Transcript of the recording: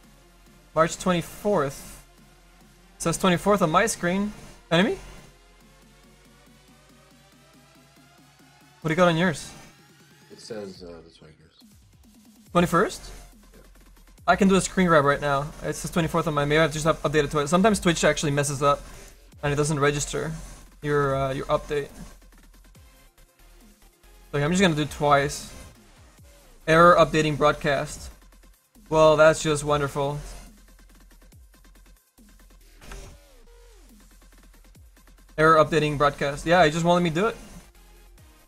March 24th. It says 24th on my screen. Enemy? What do you got on yours? It says the 21st. 21st? Yeah. I can do a screen grab right now. It says 24th on my. Maybe I just have updated to it. Sometimes Twitch actually messes up and it doesn't register your update. So I'm just gonna do it twice. Error updating broadcast. Well, that's just wonderful. Error updating broadcast. Yeah, it just won't let me do it.